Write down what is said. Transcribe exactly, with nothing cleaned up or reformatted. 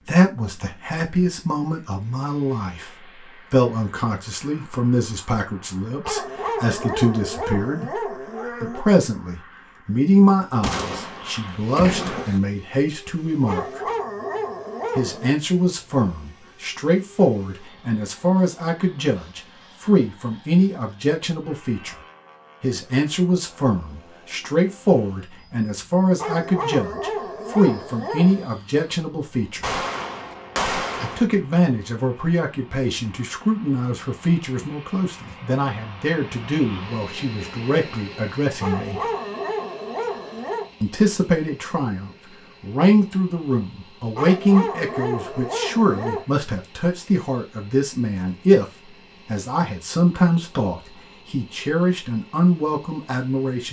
That was the happiest moment of my life, fell unconsciously from Missus Packard's lips as the two disappeared. But presently, meeting my eyes, she blushed and made haste to remark. His answer was firm, straightforward, and as far as I could judge, free from any objectionable feature. His answer was firm, straightforward, and as far as I could judge, free from any objectionable feature. I took advantage of her preoccupation to scrutinize her features more closely than I had dared to do while she was directly addressing me. Anticipated triumph rang through the room, awaking echoes which surely must have touched the heart of this man if, as I had sometimes thought, he cherished an unwelcome admiration